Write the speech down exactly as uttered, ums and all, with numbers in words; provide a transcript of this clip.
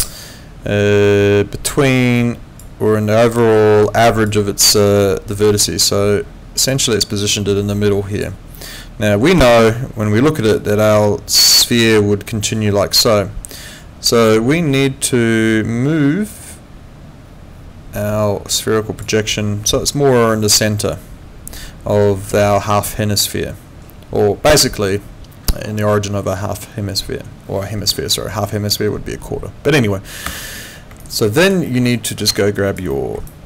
uh, between or in the overall average of its uh, the vertices. So essentially it's positioned it in the middle here. Now we know when we look at it that our sphere would continue like so. So we need to move our spherical projection so it's more in the center of our half hemisphere, or basically in the origin of a half hemisphere, or a hemisphere, sorry, half hemisphere would be a quarter. But anyway, so then you need to just go grab your